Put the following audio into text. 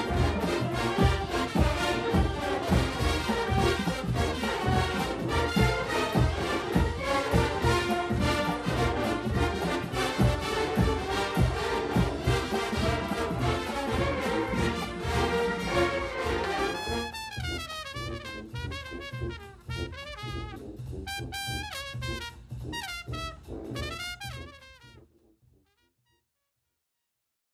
(no speech)